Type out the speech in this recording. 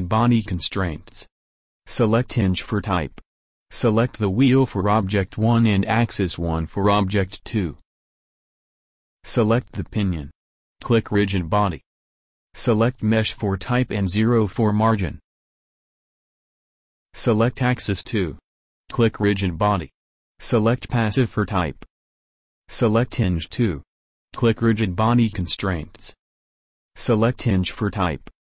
Body constraints. Select hinge for type. Select the wheel for object 1 and axis 1 for object 2. Select the pinion. Click rigid body. Select mesh for type and 0 for margin. Select axis 2. Click rigid body. Select passive for type. Select hinge 2. Click rigid body constraints. Select hinge for type.